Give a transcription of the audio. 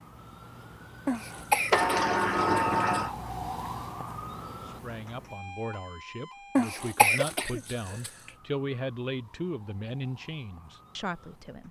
Sprang up on board our ship, which we could not put down till we had laid 2 of the men in chains. Sharply to him.